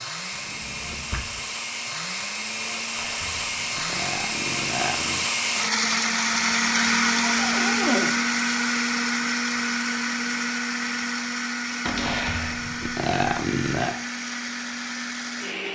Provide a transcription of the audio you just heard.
And